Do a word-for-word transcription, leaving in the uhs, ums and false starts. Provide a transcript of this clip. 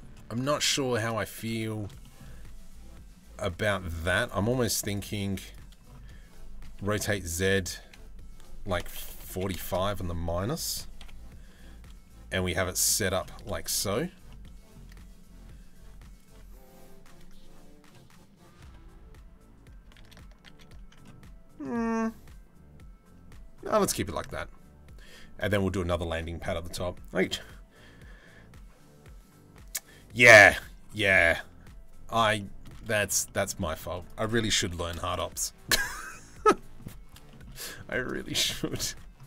I'm not sure how I feel about that. I'm almost thinking rotate Z like forty-five on the minus, and we have it set up like so. Mm. No, let's keep it like that. And then we'll do another landing pad at the top. Right. Yeah, yeah. I that's that's my fault. I really should learn hard ops. I really should.